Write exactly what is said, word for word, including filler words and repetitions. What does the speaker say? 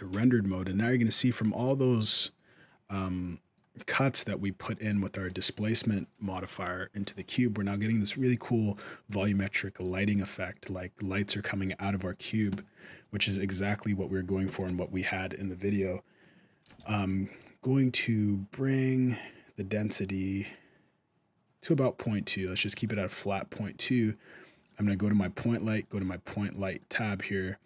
rendered mode. And now you're going to see from all those um, cuts that we put in with our displacement modifier into the cube, we're now getting this really cool volumetric lighting effect, like lights are coming out of our cube, which is exactly what we we're going for and what we had in the video. Um, going to bring the density to about zero point two. Let's just keep it at a flat zero point two. I'm going to go to my point light, go to my point light tab here,